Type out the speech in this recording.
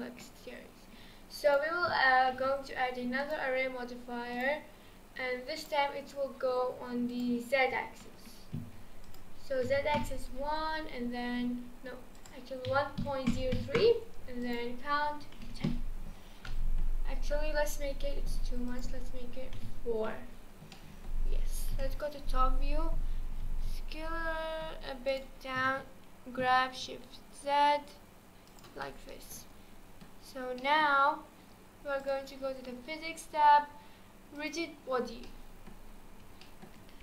next series. So we will going to add another array modifier, and this time it will go on the z-axis. So z-axis 1, and then no, actually 1.03, and then count 10. Actually, let's make it, it's too much, let's make it 4. Yes, let's go to top view, scale a bit down, grab Shift Z, like this. So now we're going to go to the physics tab, rigid body.